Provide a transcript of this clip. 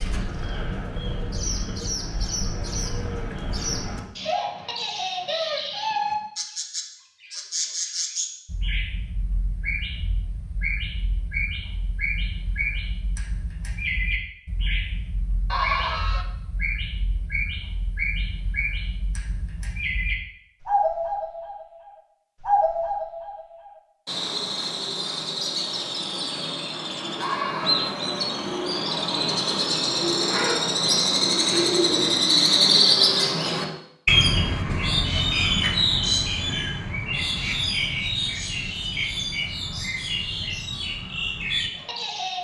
(no speech)